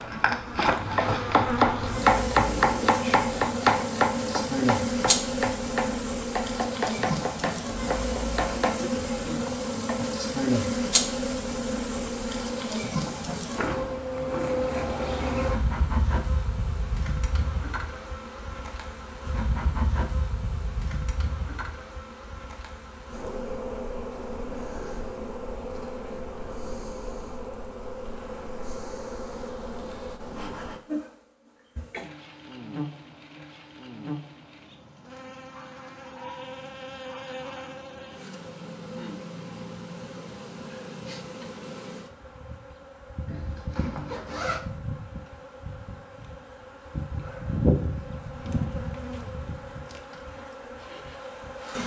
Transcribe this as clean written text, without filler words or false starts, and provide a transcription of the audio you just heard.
(no speech)